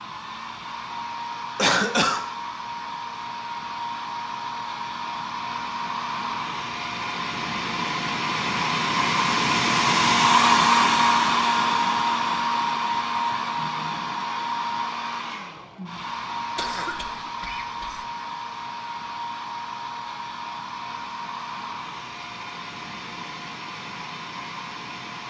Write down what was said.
(no speech)